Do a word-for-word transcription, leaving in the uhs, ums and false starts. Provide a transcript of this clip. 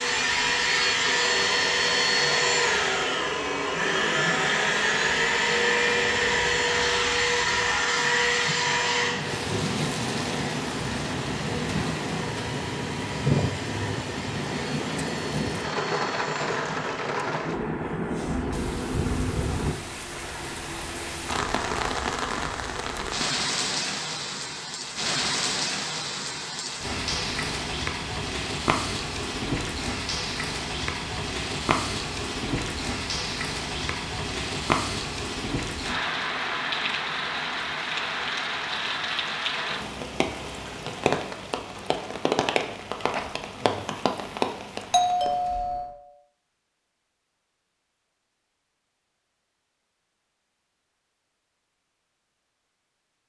(no speech)